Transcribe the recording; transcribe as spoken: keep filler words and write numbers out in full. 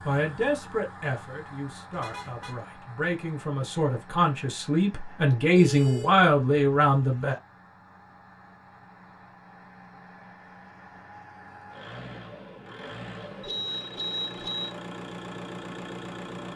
By a desperate effort, you start upright, breaking from a sort of conscious sleep and gazing wildly around the bed.